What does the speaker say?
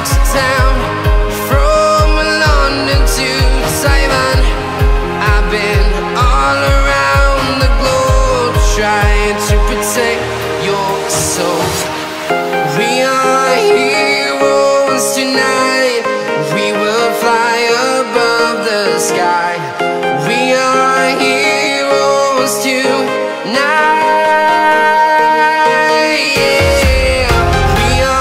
Town from London to Taiwan, I've been all around the globe trying to protect your soul. We are heroes tonight. We will fly above the sky. We are heroes tonight.